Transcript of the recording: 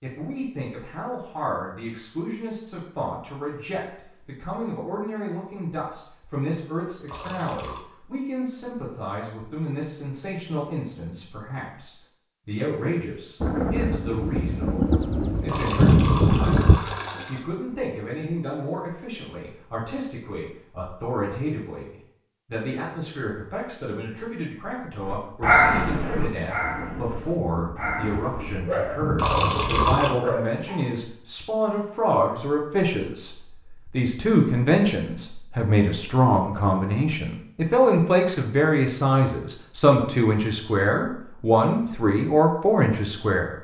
If we think of how hard the exclusionists have fought to reject the coming of ordinary looking dust from this earth's externality, we can sympathize with them in this sensational instance, perhaps. The outrageous is the reasonable in this inverse of simplicity. You couldn't think of anything done more efficiently, artistically, authoritatively. That the atmospheric effects that have been attributed to Krakatoa were seen in Trinidad before the eruption occurred. The viable convention is spawn of frogs or of fishes. These two conventions have made a strong combination. It fell in flakes of various sizes, some 2 inches square, 1, 3, or 4 inches square.